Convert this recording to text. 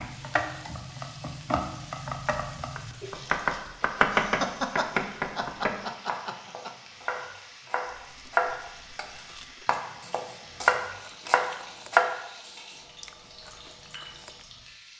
(no speech)